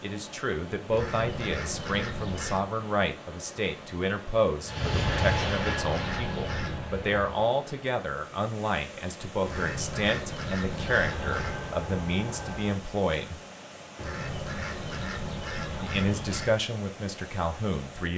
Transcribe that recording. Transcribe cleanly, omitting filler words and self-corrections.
It is true that both ideas spring from the sovereign right of a state to interpose for the protection of its own people; but they are altogether unlike as to both their extent and the character of the means to be employed. In his discussion with Mr. Calhoun 3